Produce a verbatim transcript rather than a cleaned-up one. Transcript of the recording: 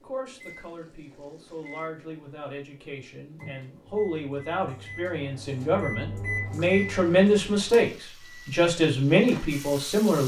Of course, the colored people, so largely without education and wholly without experience in government, made tremendous mistakes, just as many people similarly